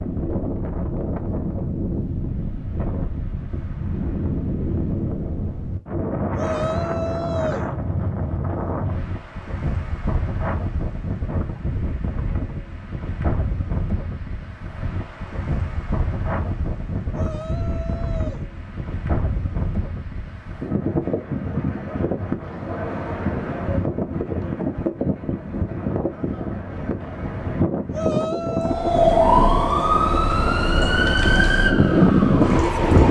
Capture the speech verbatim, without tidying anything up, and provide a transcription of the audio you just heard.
(no speech)